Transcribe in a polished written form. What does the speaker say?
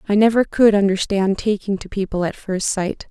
I never could understand taking to people at first sight.